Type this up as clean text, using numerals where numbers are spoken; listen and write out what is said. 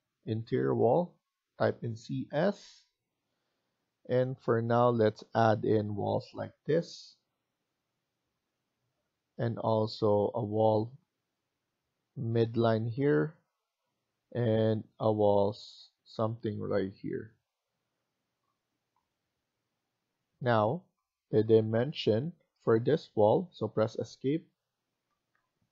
interior wall, type in CS, and for now let's add in walls like this, and also a wall midline here, and a wall something right here. Now the dimension for this wall, so press escape,